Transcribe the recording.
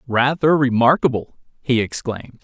"Rather remarkable," he exclaimed.